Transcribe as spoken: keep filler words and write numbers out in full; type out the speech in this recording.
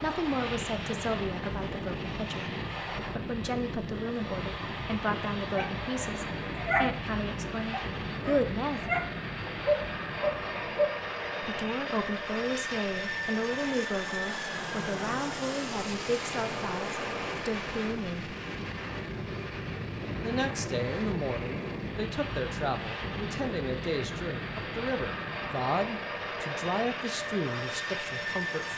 Nothing more was said to Sylvia about the broken pitcher, but when Jennie put the room in order and brought down the broken pieces, Aunt Connie exclaimed, "Good Matthew!" The door opened very slowly, and a little negro girl, with a round woolly head and big soft eyes, stood peering in. The next day in the morning they took their travel, intending a day's journey up the river, God, to dry up the stream which Scripture comforts